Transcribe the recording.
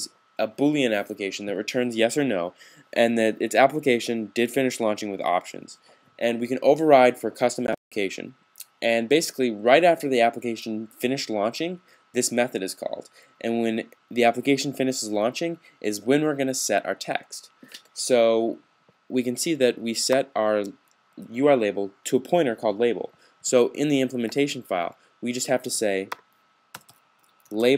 a Boolean application that returns yes or no, and that its application did finish launching with options. And we can override for custom application. And basically, right after the application finished launching, this method is called. And when the application finishes launching is when we're going to set our text. So we can see that we set our URL label to a pointer called label. So in the implementation file, we just have to say label